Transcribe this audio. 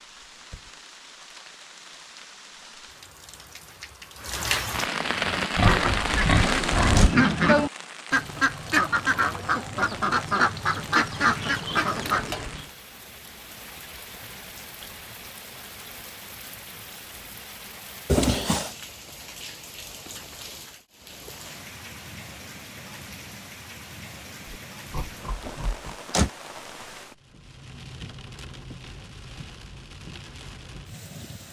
(no speech)